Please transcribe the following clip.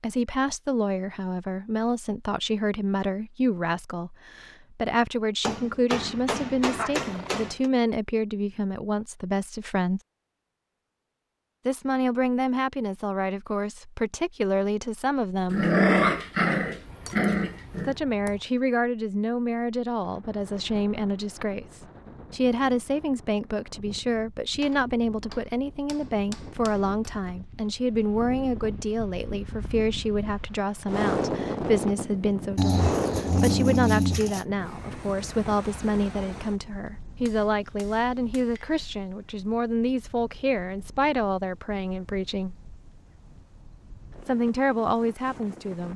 As he passed the lawyer, however, Millicent thought she heard him mutter, "You rascal," but afterwards she concluded she must have been mistaken, for the two men appeared to become at once the best of friends. "This money'll bring them happiness all right, of course, particularly to some of them." Such a marriage he regarded as no marriage at all, but as a shame and a disgrace. She had had a savings bank book, to be sure, but she had not been able to put anything in the bank for a long time, and she had been worrying a good deal lately for fear she would have to draw some out. Business had been so dull. But she would not have to do that now, of course, with all this money that had come to her. "He's a likely lad, and he's a Christian, which is more than these folk here, in spite of all their praying and preaching. Something terrible always happens to them.